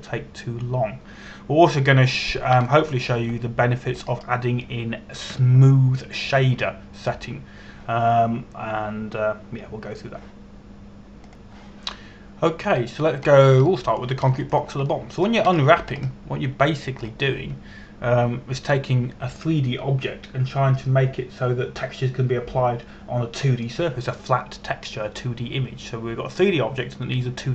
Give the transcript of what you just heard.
take too long. We're also going to hopefully show you the benefits of adding in a smooth shader setting, yeah, we'll go through that. Okay, so we'll start with the concrete box at the bottom. So when you're unwrapping, what you're basically doing is taking a 3D object and trying to make it so that textures can be applied on a 2D surface, a flat texture, a 2D image. So we've got a 3D object that needs a 2D